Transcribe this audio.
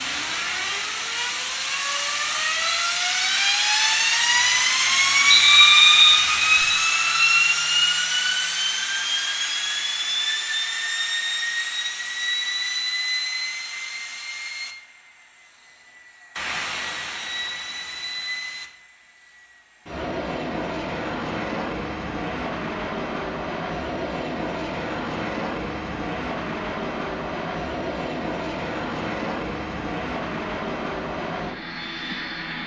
(no speech)